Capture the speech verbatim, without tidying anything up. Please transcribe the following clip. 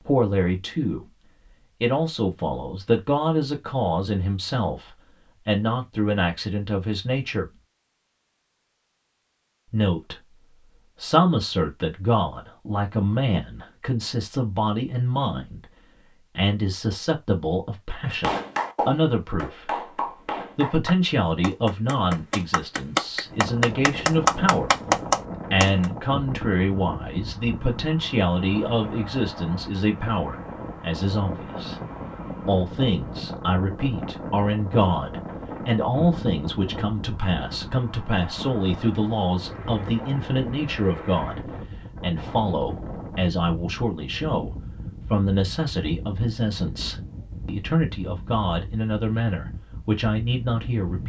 Poor Larry, too. It also follows that God is a cause in himself, and not through an accident of his nature. Note: Some assert that God, like a man, consists of body and mind, and is susceptible of passion. Another proof. The potentiality of non-existence is a negation of power, and contrariwise, the potentiality of existence is a power, as is obvious. All things, I repeat, are in God, and all things which come to pass come to pass solely through the laws of the infinite nature of God, and follow, as I will shortly show, from the necessity of his essence. The eternity of God in another manner, which I need not here repeat.